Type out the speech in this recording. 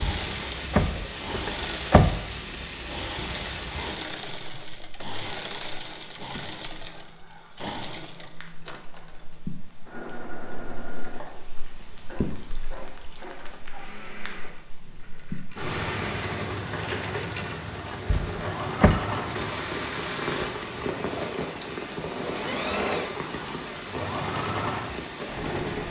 (no speech)